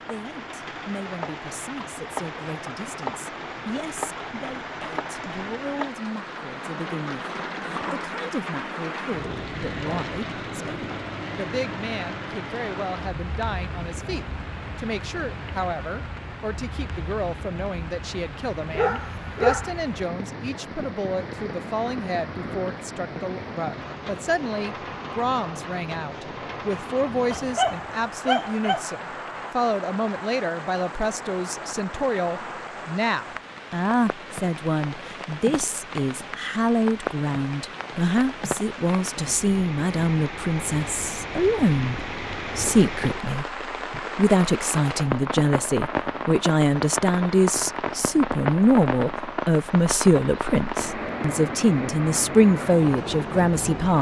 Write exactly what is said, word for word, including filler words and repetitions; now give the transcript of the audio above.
They ate. May one be precise at so great a distance? Yes, they ate broiled mackerel to begin with. The kind of mackerel called, but why, spinning. The big man could very well have been dying on his feet. To make sure, however, or to keep the girl from knowing that she had killed a man, Gaston and Jones each put a bullet through the falling head before it struck the rug. But suddenly, Brahms rang out, with four voices in absolute unison, followed a moment later by Lepresto's stentorial, "Now." "Ah," said one, "this is hallowed ground. Perhaps it was to see Madame la Princess alone, secretly, without exciting the jealousy, which I understand is supernormal, of Monsieur le Prince." Of tint in the spring foliage of Gramercy Park